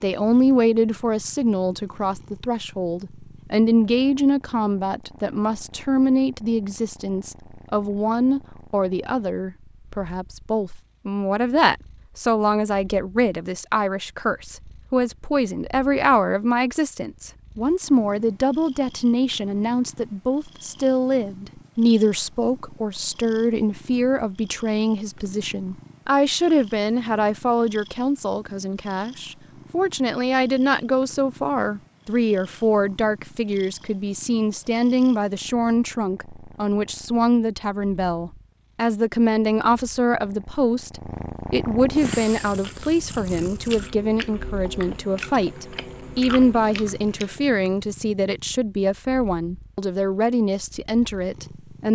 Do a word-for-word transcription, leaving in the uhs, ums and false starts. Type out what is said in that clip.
They only waited for a signal to cross the threshold and engage in a combat that must terminate the existence of one or the other, perhaps both. What of that, so long as I get rid of this Irish curse, who has poisoned every hour of my existence? Once more the double detonation announced that both still lived. Neither spoke or stirred in fear of betraying his position. I should have been had I followed your counsel, Cousin Cash. Fortunately, I did not go so far. Three or four dark figures could be seen standing by the shorn trunk on which swung the tavern bell. As the commanding officer of the post, it would have been out of place for him to have given encouragement to a fight, even by his interfering to see that it should be a fair one, of their readiness to enter it, and